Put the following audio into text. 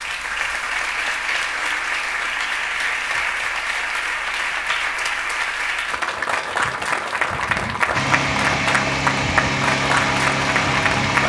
(no speech)